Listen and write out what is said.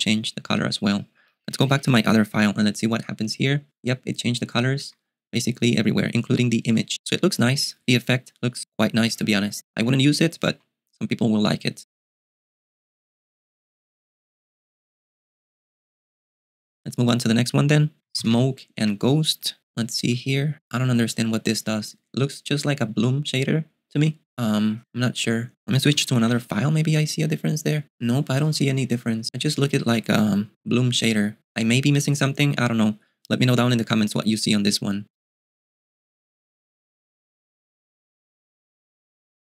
change the color as well. Let's go back to my other file and let's see what happens here. Yep, it changed the colors basically everywhere, including the image. So it looks nice. The effect looks quite nice, to be honest. I wouldn't use it, but some people will like it. Let's move on to the next one then. Smoke and Ghost. Let's see here. I don't understand what this does. It looks just like a bloom shader to me. I'm not sure. I'm gonna switch to another file. Maybe I see a difference there. Nope, I don't see any difference. I just look at like bloom shader. I may be missing something. I don't know. Let me know down in the comments what you see on this one.